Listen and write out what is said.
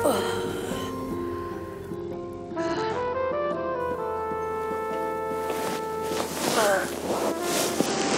(no speech)